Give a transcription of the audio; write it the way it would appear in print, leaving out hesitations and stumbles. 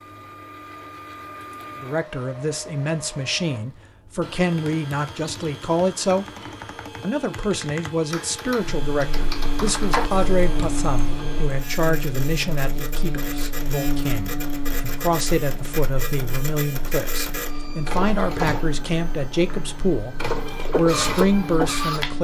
Director of this immense machine, for can we not justly call it so? Another personage was its spiritual director. This was Padre Passanha, who had charge of the mission at Iquitos, Gold Canyon, and cross it at the foot of the Vermilion Cliffs, and find our packers camped at Jacob's Pool, where a spring bursts from the cliff.